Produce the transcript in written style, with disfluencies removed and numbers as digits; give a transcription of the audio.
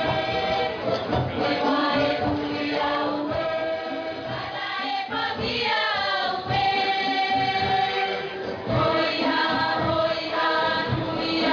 (no speech)